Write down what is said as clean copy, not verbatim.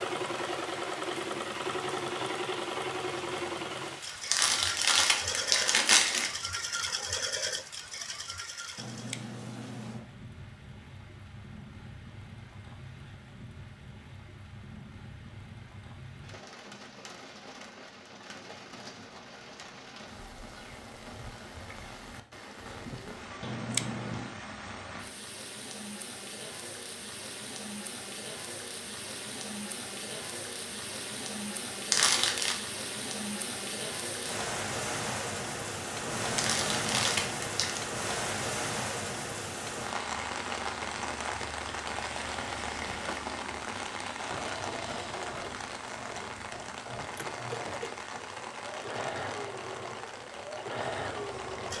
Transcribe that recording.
(no speech)